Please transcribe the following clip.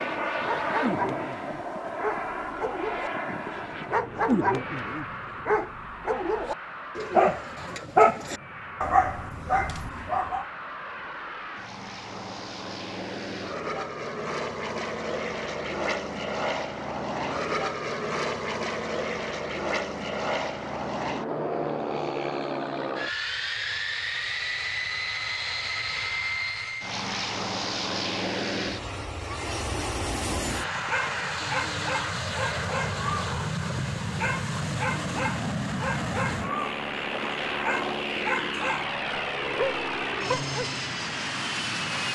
(no speech)